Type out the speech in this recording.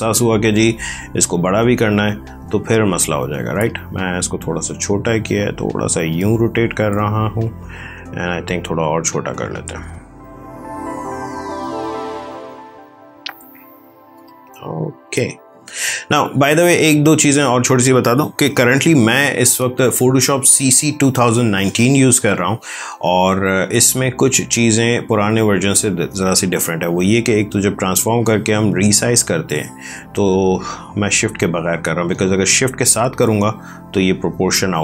एहसास हुआ कि जी इसको बड़ा भी करना है तो फिर मसला हो जाएगा, राइट। मैं इसको थोड़ा सा छोटा किया है, थोड़ा सा यूँ रोटेट कर रहा हूँ एंड आई थिंक थोड़ा और छोटा कर लेते हैं। Okay, now by the way एक दो चीज़ें और छोटी सी बता दूं कि करंटली मैं इस वक्त फोटोशॉप CC 2019 यूज़ कर रहा हूं और इसमें कुछ चीज़ें पुराने वर्जन से ज़रा सी डिफरेंट है। वो ये कि एक तो जब ट्रांसफॉर्म करके हम रीसाइज करते हैं तो मैं शिफ्ट के बगैर कर रहा हूं, बिकॉज अगर शिफ्ट के साथ करूंगा तो ये प्रोपोर्शन